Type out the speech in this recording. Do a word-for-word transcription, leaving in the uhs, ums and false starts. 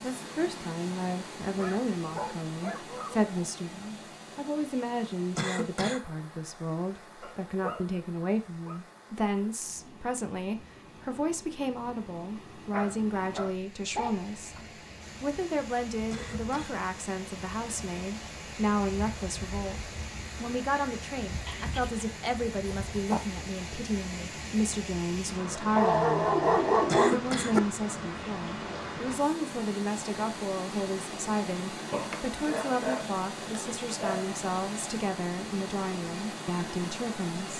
That's the first time I've ever known a mock pony, said Mister Young. I've always imagined you are the better part of this world that cannot be taken away from me. Thence, presently, her voice became audible, rising gradually to shrillness. With it there blended the rougher accents of the housemaid, now in reckless revolt. When we got on the train, I felt as if everybody must be looking at me and pitying me. Mister Jones was tired of her. There was no necessity for it. It was long before the domestic uproar wholly subsided, but towards eleven o'clock the sisters found themselves together in the drawing room, acting cheerfulness.